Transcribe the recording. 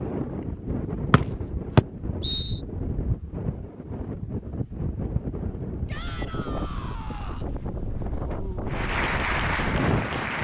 Ooh.